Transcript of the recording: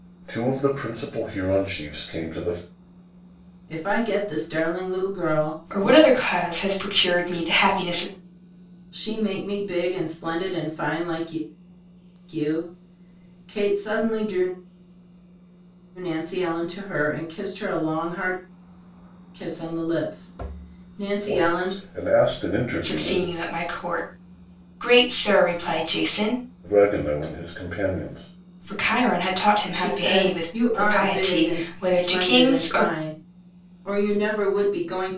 2 of the principal Huron chiefs came to the... If I get this darling little girl... Or what other cause has procured me the happiness of... She make me big and splendid and fine like you. Kate suddenly drew Nancy Ellen to her and kissed her a long, hard kiss on the lips. Nancy Ellen... And asked an interview... ...of seeing you at my court. Great, sir, replied Jason. Ragueneau and his companions. For Chiron had taught him how to behave with propriety, whether to kings or you never would be going